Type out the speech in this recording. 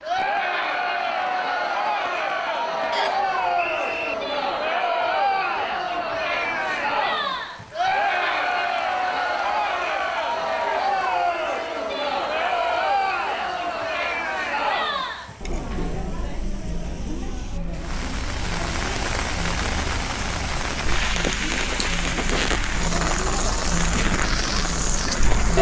(no speech)